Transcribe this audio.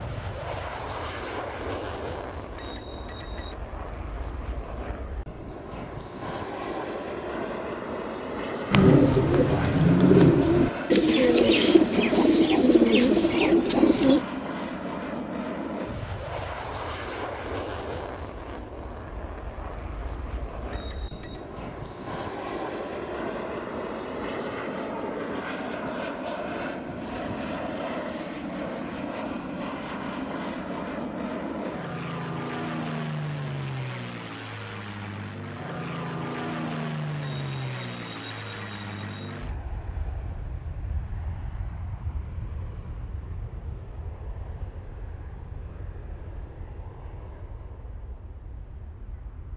(no speech)